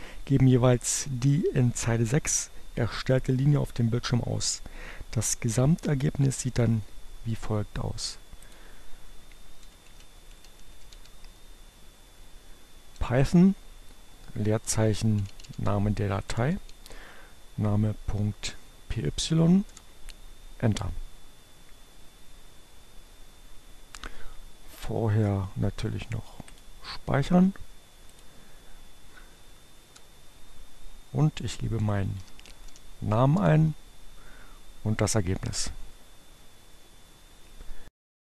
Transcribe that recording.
geben jeweils die in Zeile 6 erstellte Linie auf dem Bildschirm aus. Das Gesamtergebnis sieht dann wie folgt aus. Python, Leerzeichen, Name der Datei, Name.py, Enter. Vorher natürlich noch speichern. Und ich gebe meinen Namen ein und das Ergebnis.